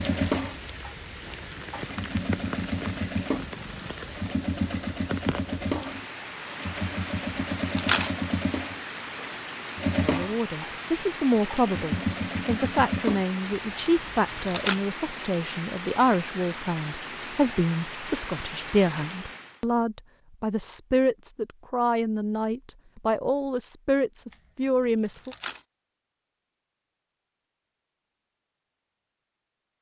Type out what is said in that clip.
This is the more probable, as the fact remains that the chief factor in the resuscitation of the Irish wolfhound has been the Scottish deerhound. Blood, by the spirits that cry in the night, by all the spirits of fury and misfortune.